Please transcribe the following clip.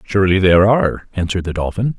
"Surely there are," answered the Dolphin.